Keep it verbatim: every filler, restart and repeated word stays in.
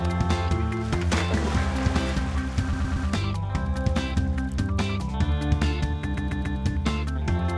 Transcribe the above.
(no speech)